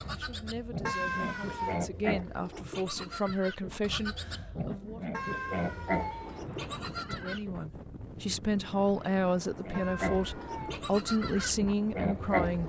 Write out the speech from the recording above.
I should never deserve her confidence again after forcing from her a confession of what I was useless to anyone. She spent whole hours at the pianoforte, alternately singing and crying,